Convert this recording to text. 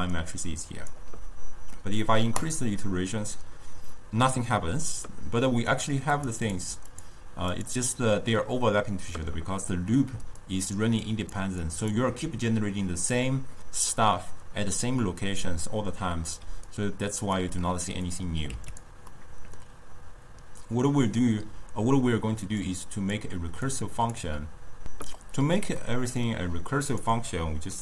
matrices here. But if I increase the iterations, nothing happens. But we actually have the things. It's just they are overlapping to each other because the loop is running independent. So you are keep generating the same stuff at the same locations all the times. So that's why you do not see anything new. What we are going to do is to make a recursive function. To make everything a recursive function, we just